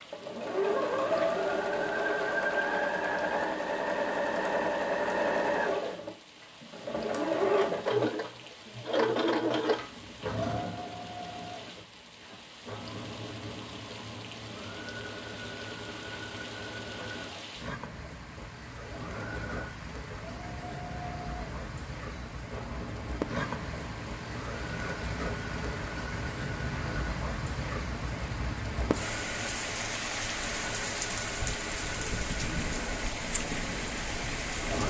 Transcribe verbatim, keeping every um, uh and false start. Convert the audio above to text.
(no speech)